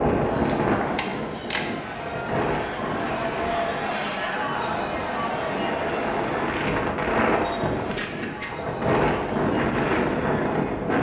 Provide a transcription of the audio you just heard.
(no speech)